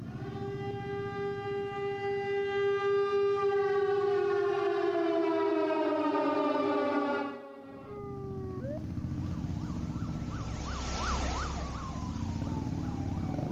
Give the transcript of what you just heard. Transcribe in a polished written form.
(no speech)